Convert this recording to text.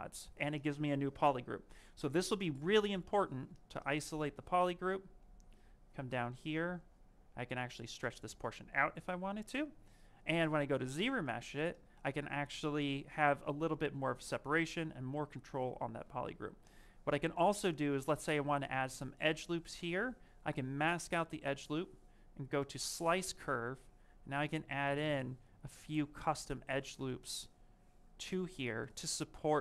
and it gives me a new polygroup. So this will be really important to isolate the polygroup. Come down here. I can actually stretch this portion out if I wanted to. And when I go to ZRemesh it, I can actually have a little bit more of separation and more control on that polygroup. What I can also do is, let's say I want to add some edge loops here. I can mask out the edge loop and go to Slice Curve. Now I can add in a few custom edge loops to here to support